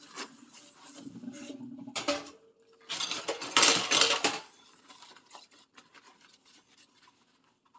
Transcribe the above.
(no speech)